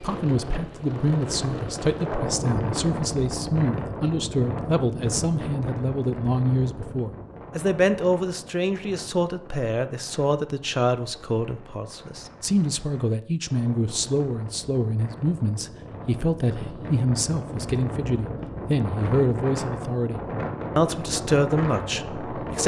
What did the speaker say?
The coffin was packed to the brim with sawdust, tightly pressed down. The surface lay smooth, undisturbed, leveled as some hand had leveled it long years before. As they bent over the strangely assorted pair, they saw that the child was cold and pulseless. It seemed to Spargo that each man grew slower and slower in his movements. He felt that he himself was getting fidgety. Then he heard a voice of authority. The announcement disturbed them much.